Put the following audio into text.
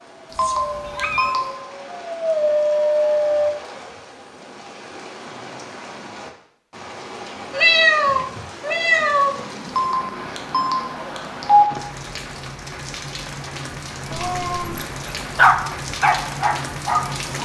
(no speech)